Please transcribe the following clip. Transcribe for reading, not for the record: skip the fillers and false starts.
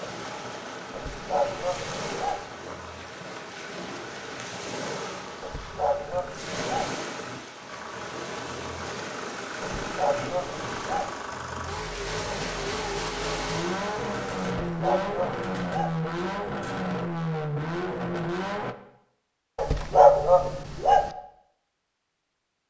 (no speech)